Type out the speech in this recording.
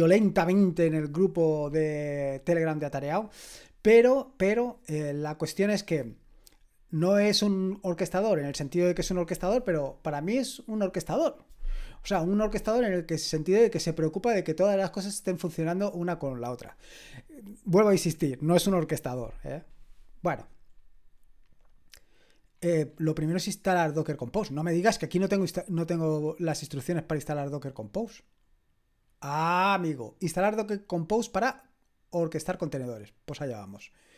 violentamente en el grupo de Telegram de Atareado, pero la cuestión es que no es un orquestador en el sentido de que es un orquestador, pero para mí es un orquestador. O sea, un orquestador en el sentido de que se preocupa de que todas las cosas estén funcionando una con la otra. Vuelvo a insistir, no es un orquestador, ¿eh? Bueno. Lo primero es instalar Docker Compose. No me digas que aquí no tengo las instrucciones para instalar Docker Compose. Ah, amigo. Instalar Docker Compose para orquestar contenedores. Pues allá vamos.